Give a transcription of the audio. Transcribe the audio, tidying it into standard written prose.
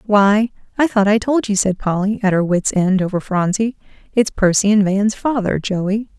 "Why, I thought I told you," said Polly, at her wits' end over Phronsie. "It's Percy and Van's father, Joey."